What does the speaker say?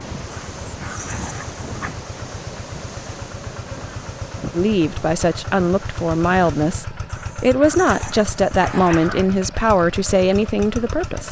Relieved by such unlooked-for mildness, it was not just at that moment in his power to say anything to the purpose.